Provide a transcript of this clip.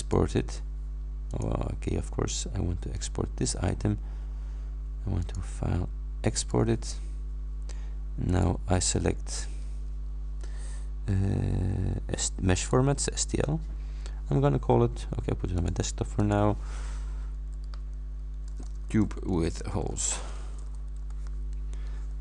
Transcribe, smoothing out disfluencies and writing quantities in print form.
export it. Okay, of course I want to export this item. I want to file, export it. Now I select mesh formats, STL. I'm gonna call it, okay, I'll put it on my desktop for now, tube with holes.